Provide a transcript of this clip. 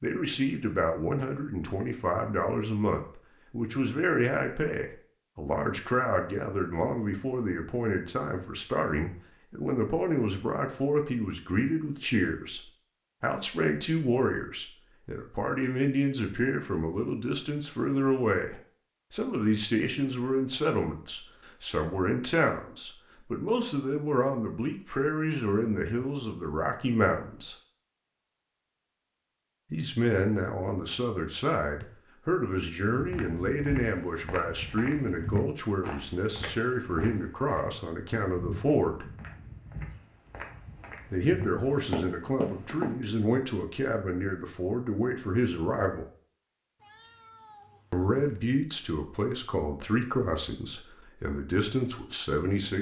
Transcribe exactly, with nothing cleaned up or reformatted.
They received about one hundred twenty-five dollars a month, which was very high pay. A large crowd gathered long before the appointed time for starting, and when the pony was brought forth he was greeted with cheers. Out sprang two warriors, and a party of Indians appeared from a little distance further away. Some of these stations were in settlements, some were in towns, but most of them were on the bleak prairies or in the hills of the Rocky Mountains. These men, now on the southern side, heard of his journey and laid in ambush by a stream in a gulch where it was necessary for him to cross on account of the ford. They hid their horses in a clump of trees and went to a cabin near the ford to wait for his arrival. From Red Buttes to a place called Three Crossings, and the distance was seventy-six